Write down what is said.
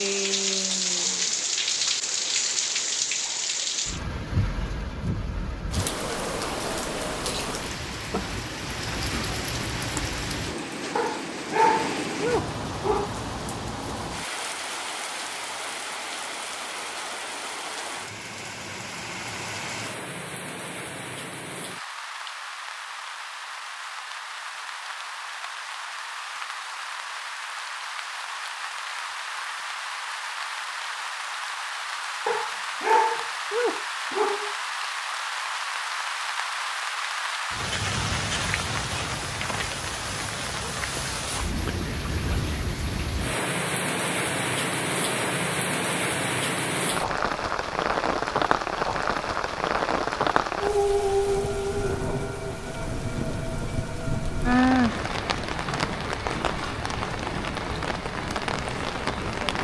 (no speech)